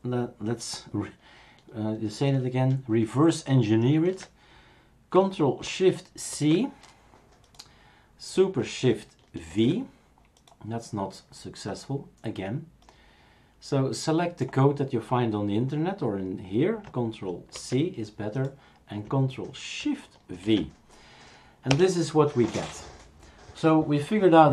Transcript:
let's say that again, reverse engineer it. Control Shift C, Super Shift V. That's not successful again. So select the code that you find on the internet or in here. Control C is better, and Control Shift V. And this is what we get. So we figured out